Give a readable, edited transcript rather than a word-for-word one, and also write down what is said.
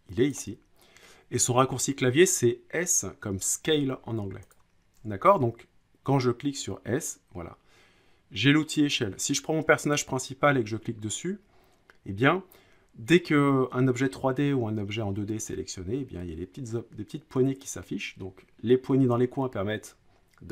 il est ici. Et son raccourci clavier, c'est S comme scale en anglais. D'accord? Donc, quand je clique sur S, voilà, j'ai l'outil échelle. Si je prends mon personnage principal et que je clique dessus, eh bien, dès qu'un objet 3D ou un objet en 2D est sélectionné, eh bien, il y a des petites poignées qui s'affichent. Donc, les poignées dans les coins permettent